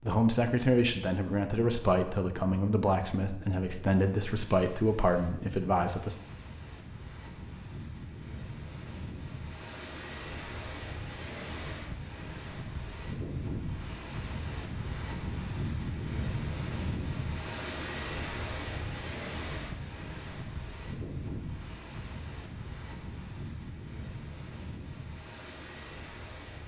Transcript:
The Home Secretary should then have granted a respite till the coming of the blacksmith, and have extended this respite to a pardon, if advised of the